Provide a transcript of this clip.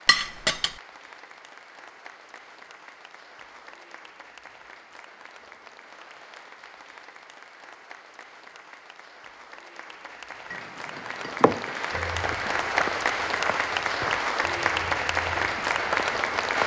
(no speech)